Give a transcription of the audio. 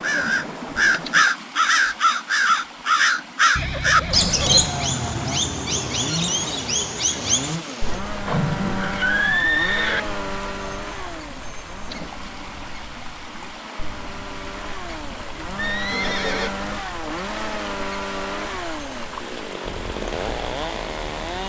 (no speech)